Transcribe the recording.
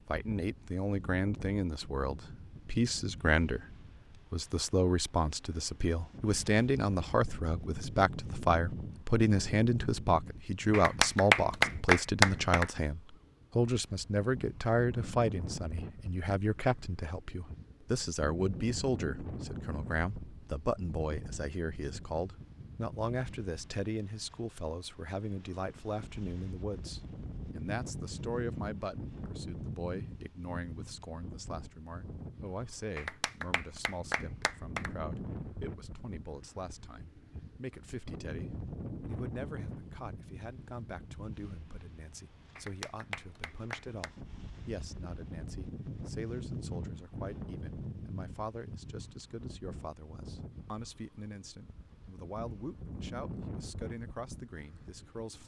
Fightin' ain't the only grand thing in this world. Peace is grander, was the slow response to this appeal. He was standing on the hearthrug with his back to the fire. Putting his hand into his pocket, he drew out a small box and placed it in the child's hand. Soldiers must never get tired of fighting, Sonny, and you have your captain to help you. This is our would-be soldier, said Colonel Graham. The Button Boy, as I hear he is called. Not long after this, Teddy and his schoolfellows were having a delightful afternoon in the woods. And that's the story of my button, pursued the boy, ignoring with scorn this last remark. Oh, I say, murmured a small skeptic from the crowd. It was 20 bullets last time. Make it 50, Teddy. He would never have been caught if he hadn't gone back to undo him, put in Nancy. So he oughtn't to have been punished at all. Yes, nodded Nancy. Sailors and soldiers are quite even, and my father is just as good as your father was. On his feet in an instant, with a wild whoop and shout, he was scudding across the green, his curls